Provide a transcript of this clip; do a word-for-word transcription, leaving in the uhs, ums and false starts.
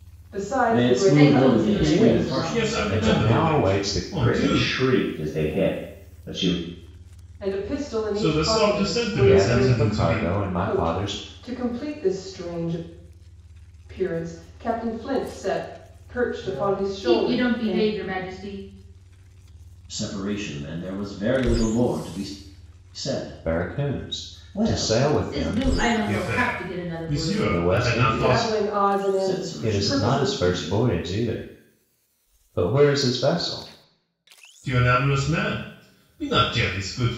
Besides, the now awaits the critical shriek as they hit, but you. And a pistol in each pocket. So the self-descent of the cargo and my father's. To complete this strange appearance, Captain Flint sat perched upon his shoulder. You don't behave, Your Majesty. Separation, and there was very little more to be said. Barracoons. Well, to sail with them. This new island will have to get another voyage. The West Indies. It is not his first voyage either. But where is his vessel? The unanimous man. Be not jealous, good